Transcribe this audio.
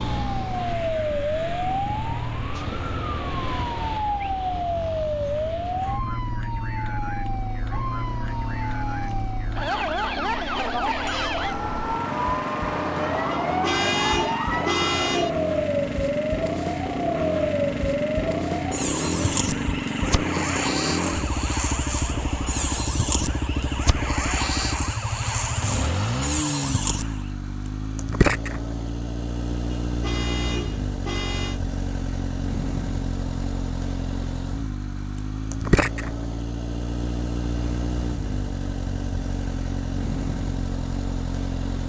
(no speech)